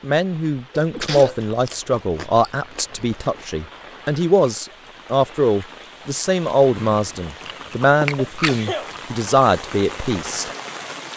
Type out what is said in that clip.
Men who don't come off in life's struggle are apt to be touchy, and he was, after all, the same old Marsden, the man with whom he desired to be at peace.